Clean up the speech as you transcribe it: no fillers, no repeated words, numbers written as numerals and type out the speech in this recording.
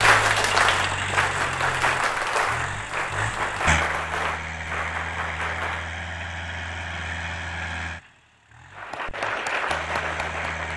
(no speech)